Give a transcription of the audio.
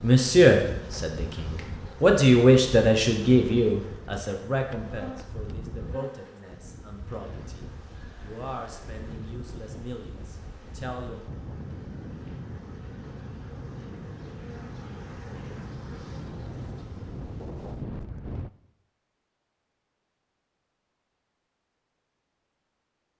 "Monsieur," said the king, "what do you wish that I should give you as a recompense for this devotedness and probity? You are spending useless millions. Tell your..."